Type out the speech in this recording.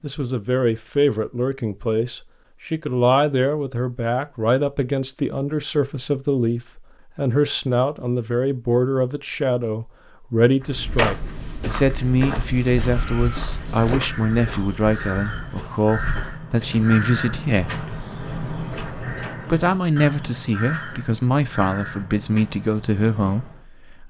This was a very favorite lurking place. She could lie there with her back right up against the undersurface of the leaf, and her snout on the very border of its shadow, ready to strike. He said to me a few days afterwards, "I wish my nephew would write Ellen, or Corp, that she may visit here. But am I never to see her, because my father forbids me to go to her home?